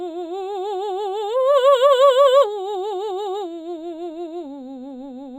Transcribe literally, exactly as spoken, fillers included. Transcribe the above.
(no speech)